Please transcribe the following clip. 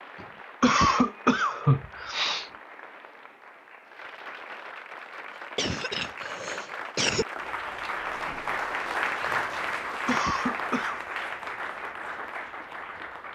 (no speech)